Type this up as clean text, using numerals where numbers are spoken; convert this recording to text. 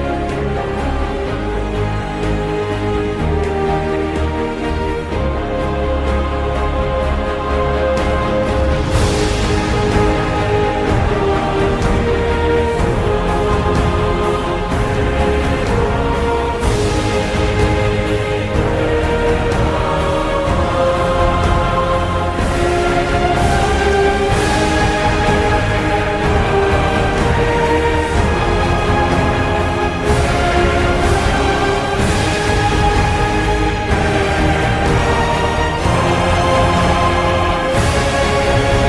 (no speech)